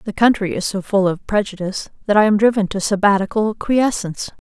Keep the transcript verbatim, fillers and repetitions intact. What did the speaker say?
The country is so full of prejudice that I am driven to sabbatical quiescence.